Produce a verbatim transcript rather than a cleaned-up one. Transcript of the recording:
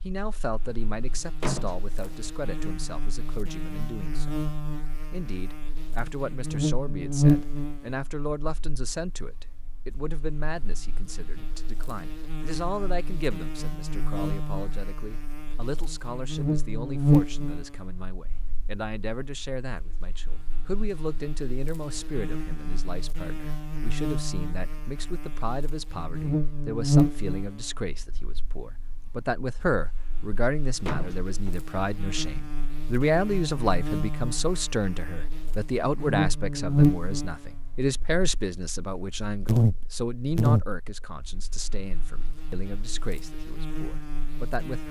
He now felt that he might accept the stall without discredit to himself as a clergyman in doing so. Indeed, after what Mister Sowerby had said, and after Lord Lufton's assent to it, it would have been madness, he considered, to decline it. "It is all that I can give them," said Mister Crawley apologetically. "A little scholarship is the only fortune that has come in my way, and I endeavored to share that with my children. Could we have looked into the innermost spirit of him and his life's partner, we should have seen that, mixed with the pride of his poverty, there was some feeling of disgrace that he was poor, but that with her, regarding this matter, there was neither pride nor shame. The realities of life had become so stern to her that the outward aspects of them were as nothing. It is parish business about which I am going, so it need not irk his conscience to stay in for me, feeling of disgrace that he was poor, but that with